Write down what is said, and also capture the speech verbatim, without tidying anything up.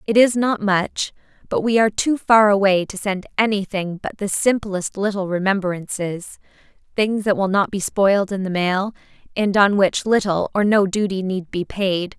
It is not much, but we are too far away to send anything but the simplest little remembrances, things that will not be spoiled in the mail, and on which little or no duty need be paid,